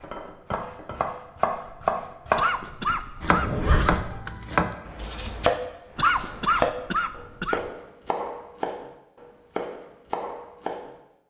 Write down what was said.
(no speech)